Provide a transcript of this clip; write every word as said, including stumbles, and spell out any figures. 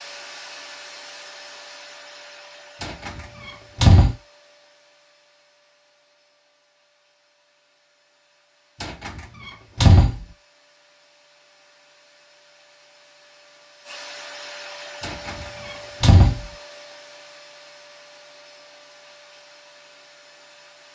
(no speech)